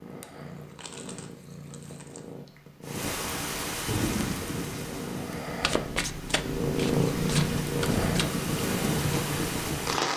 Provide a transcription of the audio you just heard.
(no speech)